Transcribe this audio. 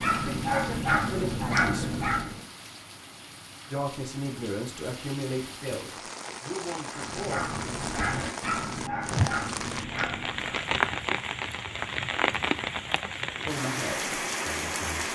Darkness and ignorance to accumulate filth. We want support.